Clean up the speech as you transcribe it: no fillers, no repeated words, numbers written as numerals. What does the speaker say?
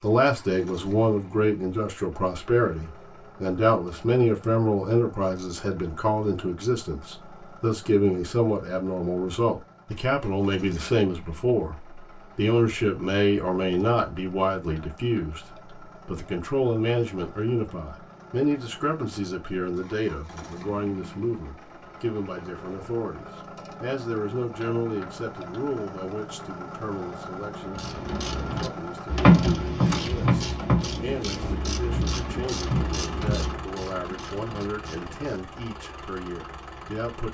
The last age was one of great industrial prosperity, and doubtless many ephemeral enterprises had been called into existence, thus giving a somewhat abnormal result. The capital may be the same as before. The ownership may or may not be widely diffused, but the control and management are unified. Many discrepancies appear in the data regarding this movement, given by different authorities. As there is no generally accepted rule by which to determine the selection of companies to move list, and as the conditions are changing that below average 110 each per year. The output